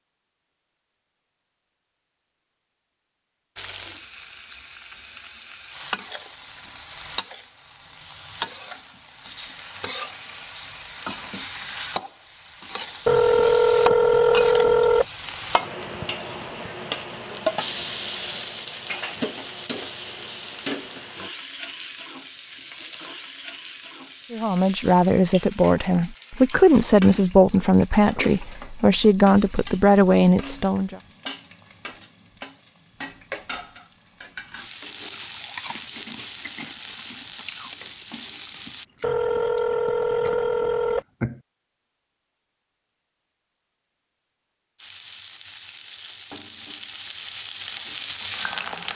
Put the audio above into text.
Homage rather as if it bored him. "We couldn't," said Mrs. Bolton from the pantry, where she had gone to put the bread away in its stone jar.